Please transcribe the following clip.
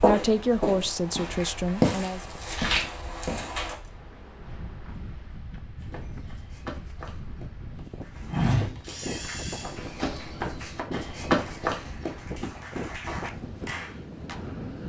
Now take your horse, said Sir Tristram,